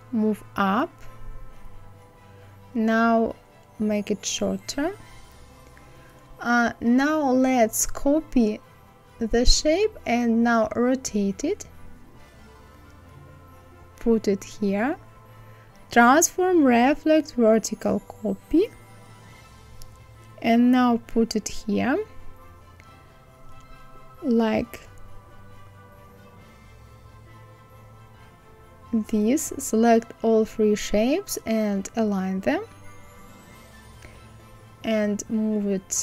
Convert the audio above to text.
move up. Now make it shorter. Now let's copy the shape and now rotate it. Put it here. Transform, reflect, vertical copy. And now put it here. Like this. Select all three shapes and align them. And move it